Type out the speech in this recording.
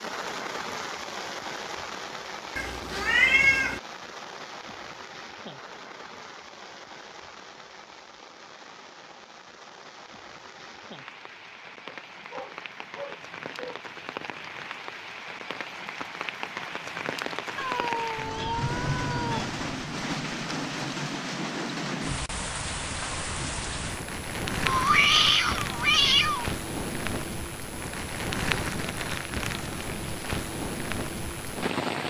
(no speech)